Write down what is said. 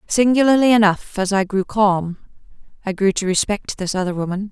Singularly enough, as I grew calm, I grew to respect this other woman,